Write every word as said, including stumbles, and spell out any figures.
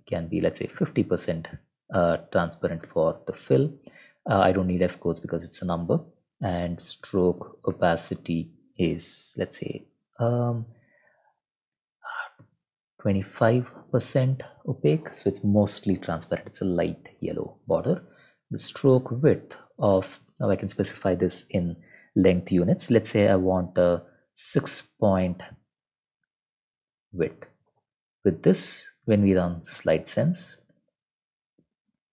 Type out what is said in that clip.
can be, let's say, fifty percent uh, transparent for the fill. Uh, I don't need F codes because it's a number, and stroke opacity is, let's say, um, twenty-five percent opaque, so it's mostly transparent. It's a light yellow border. The stroke width of, now I can specify this in length units. Let's say I want a six point width. With this, when we run slide sense,